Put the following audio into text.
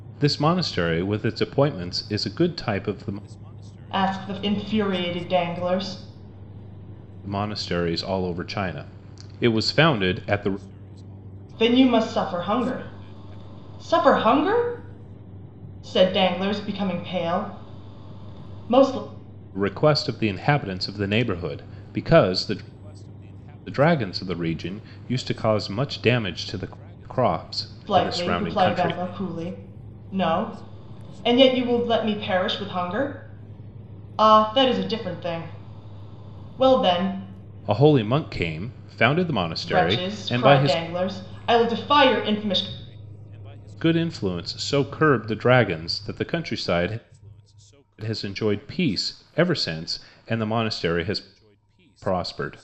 This monastery, with its appointments, is a good type of the... asked the infuriated danglers. ...monasteries all over China. It was founded at the... Then you must suffer hunger. Suffer hunger? Said danglers, becoming pale. Most... request of the inhabitants of the neighborhood, because the dragons of the region used to cause much damage to the crops of the surrounding country. Vetla coolly. No. And yet you will let me perish with hunger? Ah, that is a different thing. Well then... A holy monk came, founded the monastery, wretches, and by his... danglers, I will defy your infamous... good influence so curbed the dragons that the countryside has enjoyed peace ever since, and the monastery has prospered.